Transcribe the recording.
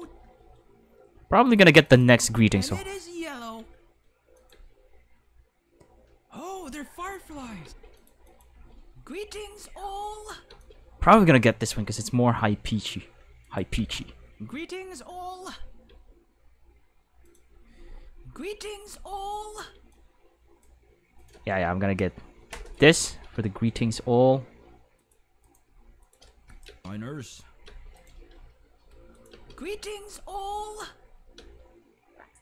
Probably gonna get the next greeting, so. It is yellow. Oh, they're fireflies. Greetings, all. Probably gonna get this one because it's more high peachy. Greetings, all. Greetings, all. Yeah, I'm gonna get this for the greetings, all. Miners. Greetings, all.